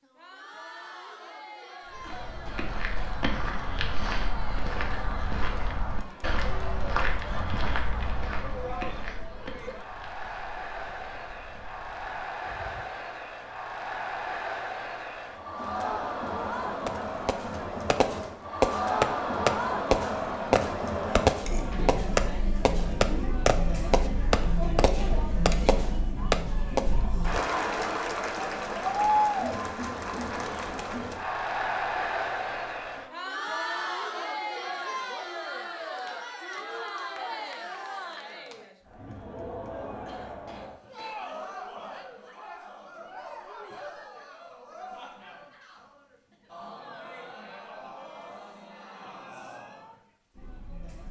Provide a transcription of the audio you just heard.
(no speech)